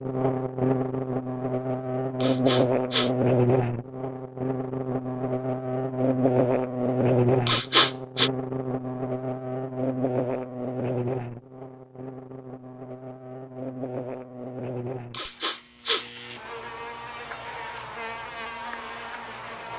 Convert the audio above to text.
(no speech)